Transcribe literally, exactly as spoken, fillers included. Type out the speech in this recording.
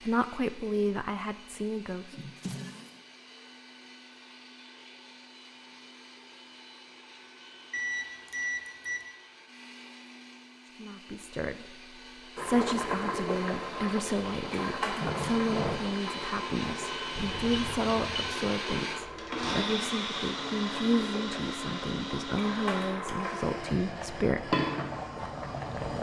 not quite believe I had seen a ghost. Cannot be stirred. Such is God's will, ever so lightly, about so many feelings of happiness, and through the subtle absorbance, every sympathy he infuses into something of his own hilarious and exulting spirit.